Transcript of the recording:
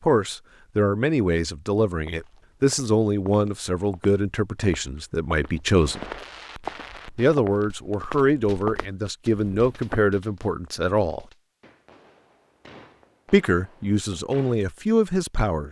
course, there are many ways of delivering it. This is only one of several good interpretations that might be chosen. The other words were hurried over and thus given no comparative importance at all. Beaker uses only a few of his powers